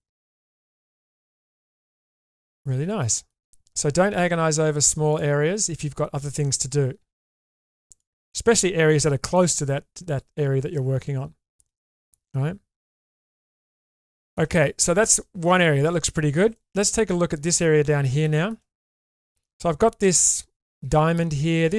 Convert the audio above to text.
Really nice. So don't agonize over small areas if you've got other things to do, especially areas that are close to that area that you're working on. All right. Okay, so that's one area. That looks pretty good. Let's take a look at this area down here now. So I've got this diamond here.